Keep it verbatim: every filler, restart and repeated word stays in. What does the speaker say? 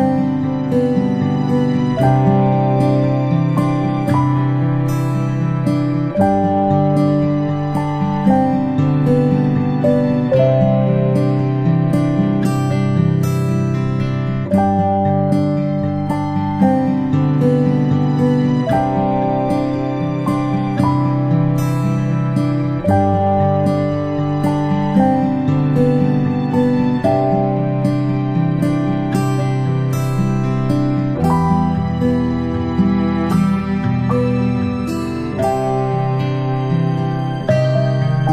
(no speech)